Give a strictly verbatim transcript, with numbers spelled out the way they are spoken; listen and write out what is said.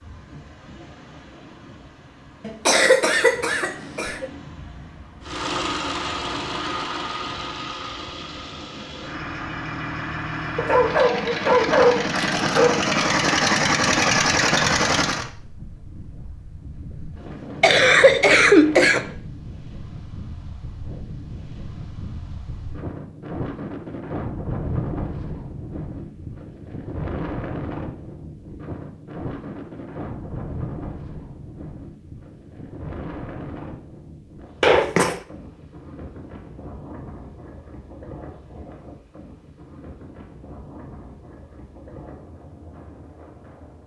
(no speech)